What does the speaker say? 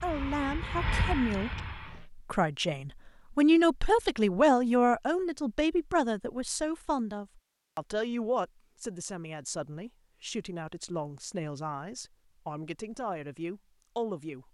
"Oh, Lamb, how can you?" cried Jane, "when you know perfectly well you're our own little baby brother that we're so fond of." "I'll tell you what," said the Psammead suddenly, shooting out its long snail's eyes. "I'm getting tired of you, all of you.